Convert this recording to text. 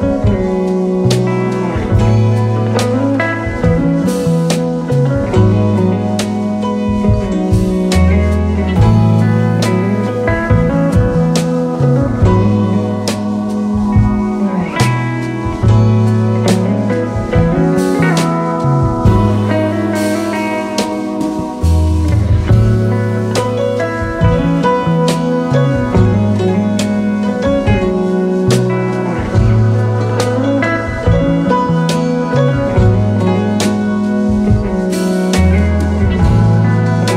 (no speech)